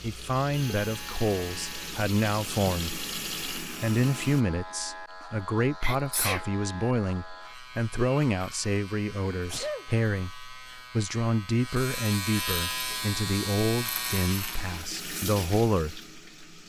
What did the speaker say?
A fine bed of coals had now formed, and in a few minutes, a great pot of coffee was boiling and throwing out savory odors. Harry was drawn deeper and deeper into the old dim past. The whole earth